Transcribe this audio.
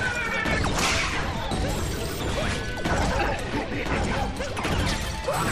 (no speech)